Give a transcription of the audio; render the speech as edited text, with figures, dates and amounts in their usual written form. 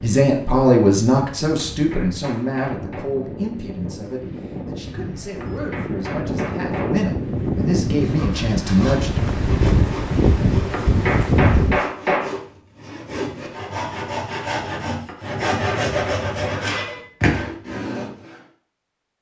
His Aunt Polly was knocked so stupid and so mad at the cold impudence of it that she couldn't say a word for as much as half a minute, and this gave me a chance to nudge the